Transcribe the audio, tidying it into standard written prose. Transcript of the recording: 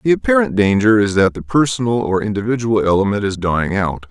The apparent danger is that the personal or individual element is dying out.